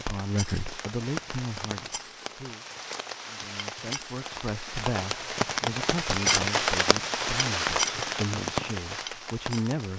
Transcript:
record. The late King of Hearts, who, in the sense were expressed to Beth, was accompanied by his favorite Diamond in his shade, which he never